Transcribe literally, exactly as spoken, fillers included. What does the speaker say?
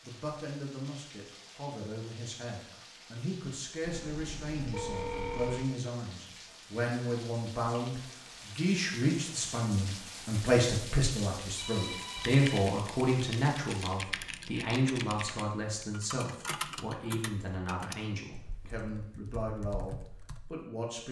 The butt end of the musket hovered over his head, and he could scarcely restrain himself from closing his eyes, when, with one bound, Guiche reached the Spaniard and placed a pistol at his throat. Therefore, according to natural love, the angel loves God less than self, or even than another angel. Kevin replied, "Lol, but what